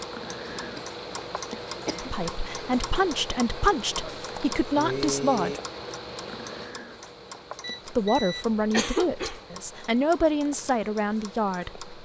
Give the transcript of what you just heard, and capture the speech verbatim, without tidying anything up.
pipe and punched and punched. He could not dislodge the water from running through it, and nobody in sight around the yard.